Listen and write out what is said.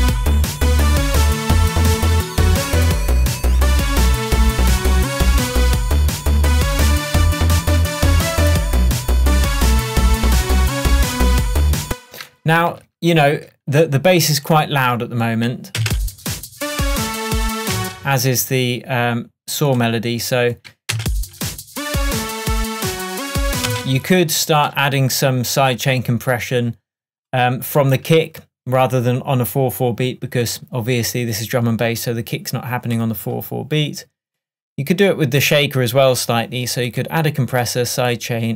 Now, you know, the bass is quite loud at the moment, as is the saw melody, so you could start adding some sidechain compression from the kick rather than on a 4/4 beat, because obviously this is drum and bass, so the kick's not happening on the 4/4 beat. You could do it with the shaker as well slightly, so you could add a compressor, sidechain,